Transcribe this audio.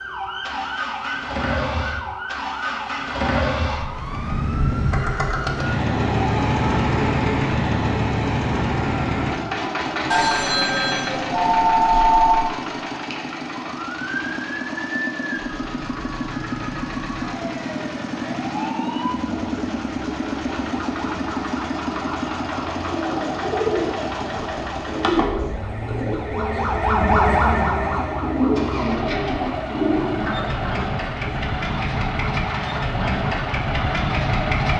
(no speech)